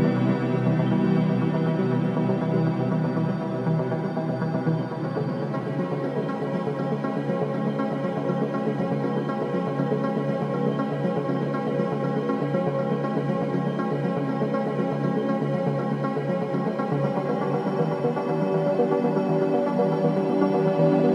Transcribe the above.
(no speech)